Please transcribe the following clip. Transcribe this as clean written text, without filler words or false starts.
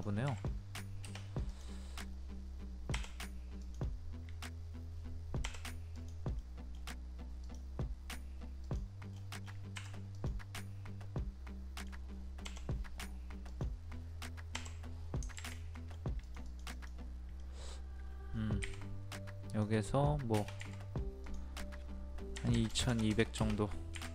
보네요. 여기에서 뭐 한 2200 정도